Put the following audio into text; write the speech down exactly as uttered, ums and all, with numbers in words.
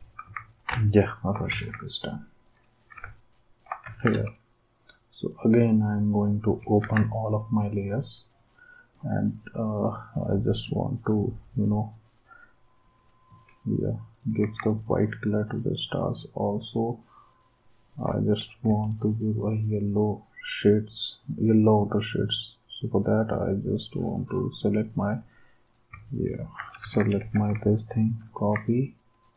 Yeah, our shape is done here. So again I am going to open all of my layers, and uh, I just want to, you know, yeah, give the white color to the stars. Also I just want to give a yellow shades, yellow outer shades. So for that I just want to select my, yeah, select my this thing, copy,